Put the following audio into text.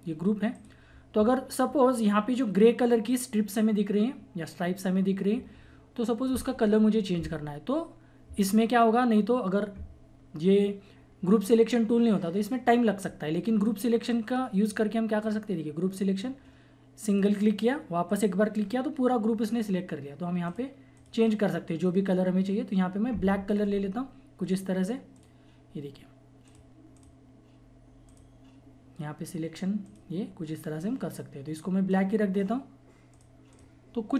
ये ग्रुप है। तो अगर सपोज़ यहाँ पे जो ग्रे कलर की स्ट्रिप्स हमें दिख रही हैं या स्ट्राइप्स हमें दिख रही हैं, तो सपोज़ उसका कलर मुझे चेंज करना है, तो इसमें क्या होगा, नहीं तो अगर ये ग्रुप सिलेक्शन टूल नहीं होता तो इसमें टाइम लग सकता है, लेकिन ग्रुप सिलेक्शन का यूज़ करके हम क्या कर सकते हैं, देखिए ग्रुप सिलेक्शन, सिंगल क्लिक किया, वापस एक बार क्लिक किया तो पूरा ग्रुप इसने सिलेक्ट कर लिया। तो हम यहाँ पे चेंज कर सकते हैं जो भी कलर हमें चाहिए। तो यहाँ पे मैं ब्लैक कलर ले लेता हूँ कुछ इस तरह से, ये देखिए यहाँ पे सिलेक्शन ये कुछ इस तरह से हम कर सकते हैं। तो इसको मैं ब्लैक ही रख देता हूँ। तो कुछ